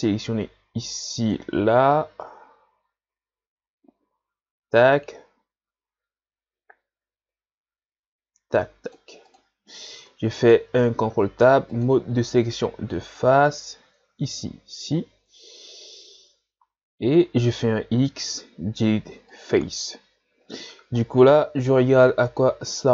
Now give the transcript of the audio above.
sélectionner ici, là. Tac. Tac, tac. Je fais un CTRL Tab, mode de sélection de face, ici, ici. Et je fais un X, Delete Face. Du coup là, je regarde à quoi ça